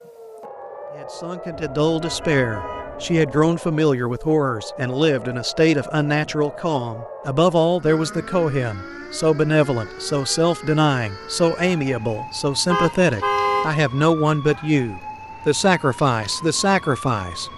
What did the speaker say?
had sunk into dull despair. She had grown familiar with horrors and lived in a state of unnatural calm. Above all, there was the Kohen, so benevolent, so self-denying, so amiable, so sympathetic. I have no one but you. The sacrifice, the sacrifice.